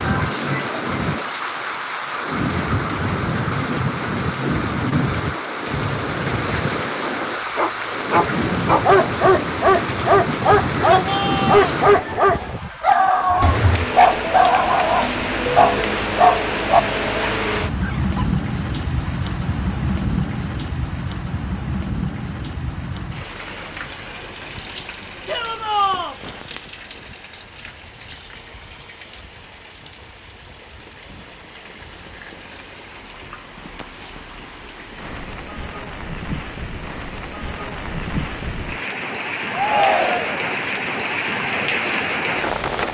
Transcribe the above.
(no speech)